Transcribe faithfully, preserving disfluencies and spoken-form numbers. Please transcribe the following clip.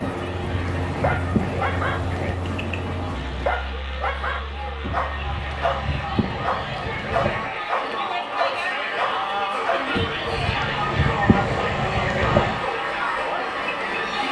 (no speech)